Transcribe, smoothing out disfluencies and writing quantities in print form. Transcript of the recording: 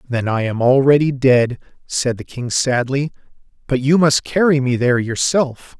"Then I am already dead," said the king sadly, "but you must carry me there yourself."